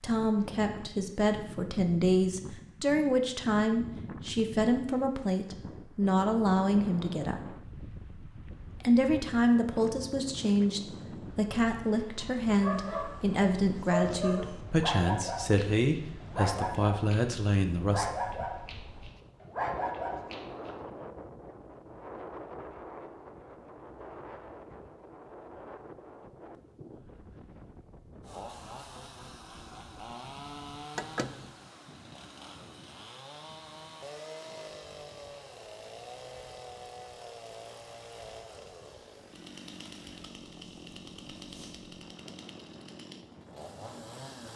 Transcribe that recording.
Tom kept his bed for 10 days, during which time she fed him from her plate, not allowing him to get up. And every time the poultice was changed, the cat licked her hand in evident gratitude. "Perchance," said he, as the 5 lads lay in the rust.